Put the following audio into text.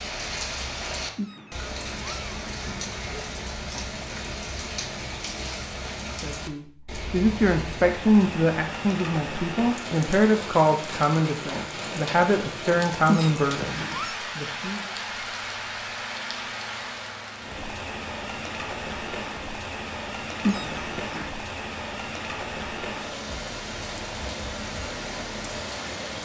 13. Is it your inspection into the actions of my people? An imperative called common defense. The habit of sharing common burdens. The chief.